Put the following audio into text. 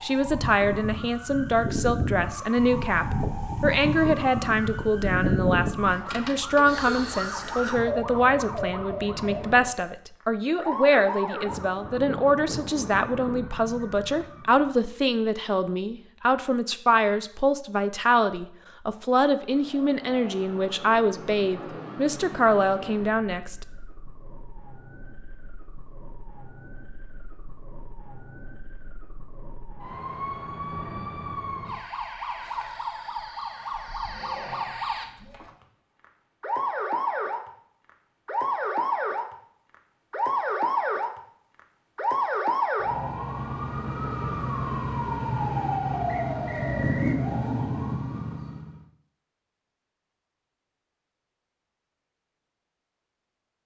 She was attired in a handsome dark silk dress and a new cap. Her anger had had time to cool down in the last month, and her strong common sense told her that the wiser plan would be to make the best of it. "Are you aware, Lady Isabel, that an order such as that would only puzzle the butcher? Out of the thing that held me, out from its fires pulsed vitality, a flood of inhuman energy in which I was bathed." Mr. Carlyle came down next.